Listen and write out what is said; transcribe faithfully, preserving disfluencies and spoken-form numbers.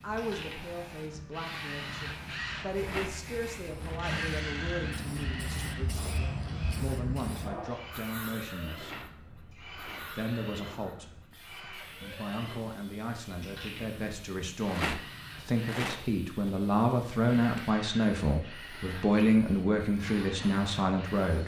I was the pale-faced, black-haired chick, but it was scarcely a polite way of alluding to me, Mister Brewster. More than once I dropped down motionless. Then there was a halt, and my uncle and the Icelander did their best to restore me. Think of its heat when the lava thrown out by snowfall was boiling and working through this now silent road.